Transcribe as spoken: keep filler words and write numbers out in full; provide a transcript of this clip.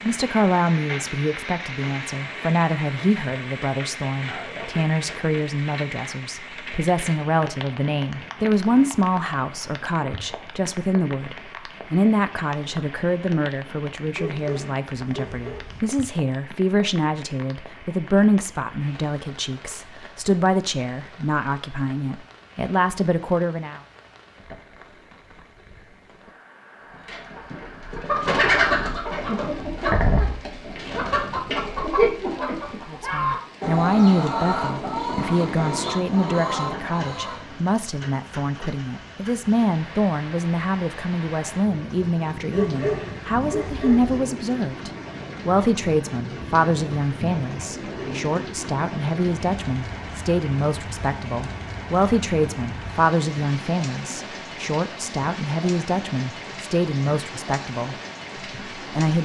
Mister Carlyle mused, but he expected the answer, for neither had he heard of the brothers Thorne, tanners, curriers, and leather dressers, possessing a relative of the name. There was one small house, or cottage, just within the wood, and in that cottage had occurred the murder for which Richard Hare's life was in jeopardy. Missus Hare, feverish and agitated, with a burning spot in her delicate cheeks, stood by the chair, not occupying it. It lasted but a quarter of an hour. Now I knew that Bethel, if he had gone straight in the direction of the cottage, must have met Thorne quitting it. If this man, Thorne, was in the habit of coming to West Lynne evening after evening, how was it that he never was observed? Wealthy tradesmen, fathers of young families, short, stout, and heavy as Dutchmen, stated most respectable. Wealthy tradesmen, fathers of young families, short, stout, and heavy as Dutchmen, stated most respectable. And I had